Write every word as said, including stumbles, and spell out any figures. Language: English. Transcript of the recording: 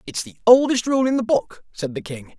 "It's the oldest rule in the book," said the king.